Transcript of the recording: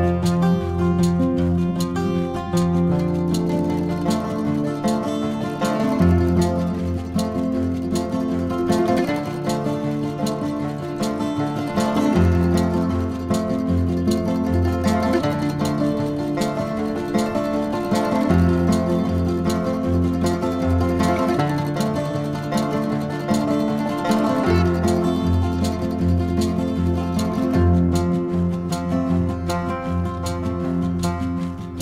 (no speech)